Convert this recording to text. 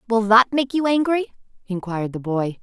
"Will that make you angry?" inquired the boy.